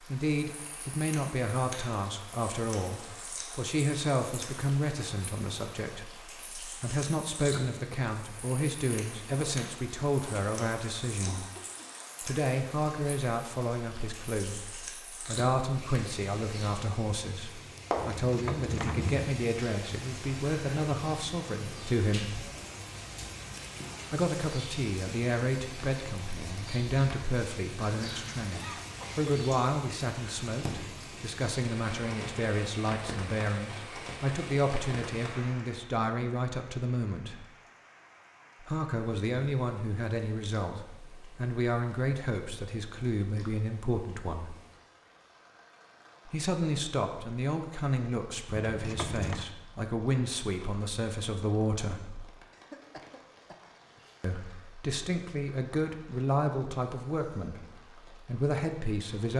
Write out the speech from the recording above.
Indeed, it may not be a hard task, after all, for she herself has become reticent on the subject, and has not spoken of the Count or his doings ever since we told her of our decision. Today, Harker is out following up his clue, and Art and Quincy are looking after horses. I told him that if he could get me the address, it would be worth another half-sovereign to him. I got a cup of tea at the Aerated Bread Company and came down to Purfleet by the next train. For a good while we sat and smoked, discussing the matter in its various lights and bearings. I took the opportunity of bringing this diary right up to the moment. Harker was the only one who had any result, and we are in great hopes that his clue may be an important one. He suddenly stopped, and the old cunning look spread over his face, like a wind sweep on the surface of the water. Distinctly a good, reliable type of workman, and with a headpiece of his own.